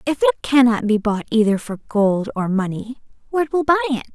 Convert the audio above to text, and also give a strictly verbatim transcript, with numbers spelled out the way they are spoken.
If it cannot be bought either for gold or money, where will buy it?